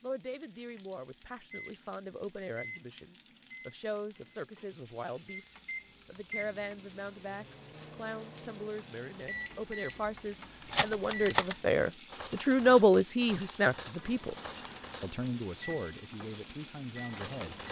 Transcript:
Lord David Deary Moore was passionately fond of open-air exhibitions, of shows, of circuses with wild beasts, of the caravans of mountebanks, clowns, tumblers, marionettes, open-air farces, and the wonders of a fair. The true noble is he who smacks of the people. It'll turn into a sword if you wave it 3 times round your head.